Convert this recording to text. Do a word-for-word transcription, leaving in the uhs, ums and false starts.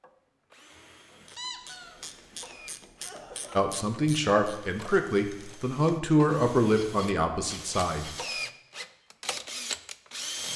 Out something sharp and prickly, then hung to her upper lip on the opposite side.